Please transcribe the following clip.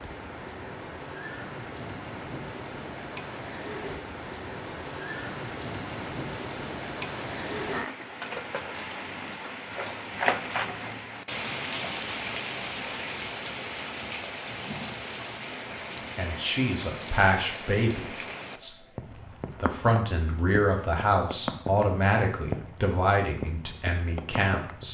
And she's a Pash baby. The front and rear of the house automatically dividing into enemy camps.